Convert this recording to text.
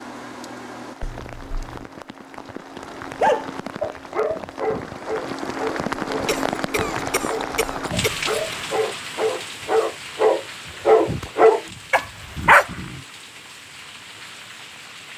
(no speech)